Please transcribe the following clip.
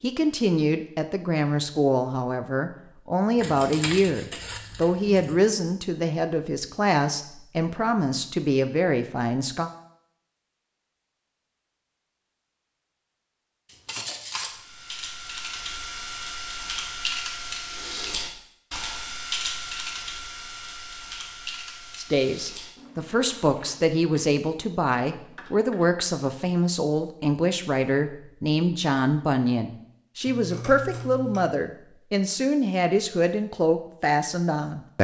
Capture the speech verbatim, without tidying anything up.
He continued at the grammar school, however, only about a year, though he had risen to the head of his class and promised to be a very fine scholar. Days. The first books that he was able to buy were the works of a famous old English writer named John Bunyan. She was a perfect little mother, and soon had his hood and cloak fastened on.